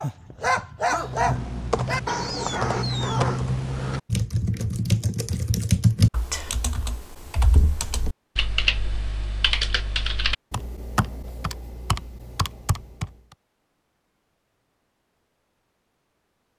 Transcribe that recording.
(no speech)